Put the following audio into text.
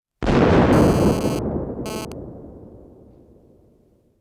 (no speech)